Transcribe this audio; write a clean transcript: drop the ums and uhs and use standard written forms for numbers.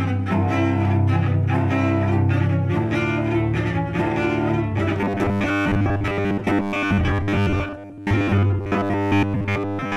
(no speech)